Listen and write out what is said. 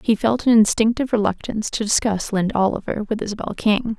He felt an instinctive reluctance to discuss Lind Oliver with Isabel King.